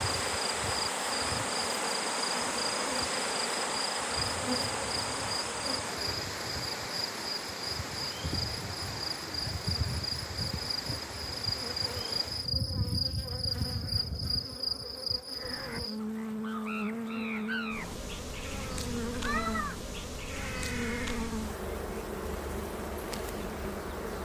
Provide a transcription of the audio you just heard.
(no speech)